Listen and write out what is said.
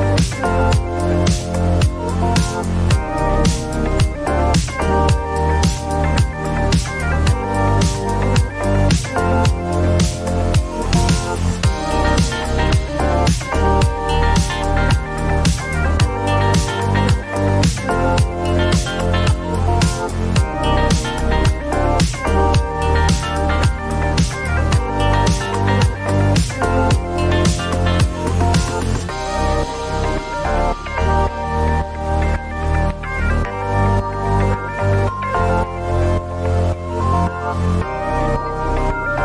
(no speech)